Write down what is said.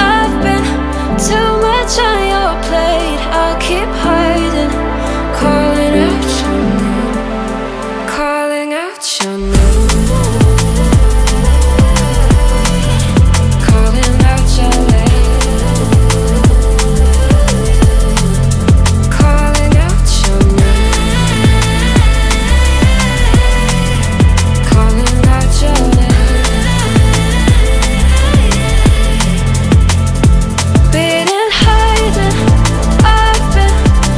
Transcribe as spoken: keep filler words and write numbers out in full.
I've been too much on your plate. I keep hiding, calling out your name, calling out your name, calling out your name, calling out your name, calling out your name. Been in hiding, I've been